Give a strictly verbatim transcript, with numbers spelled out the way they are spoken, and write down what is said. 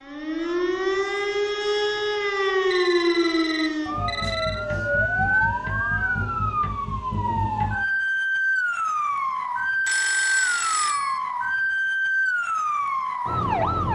(no speech)